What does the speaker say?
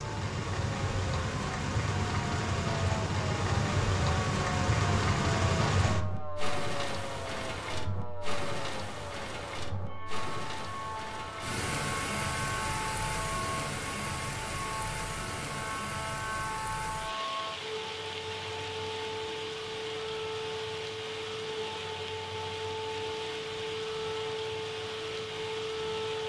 (no speech)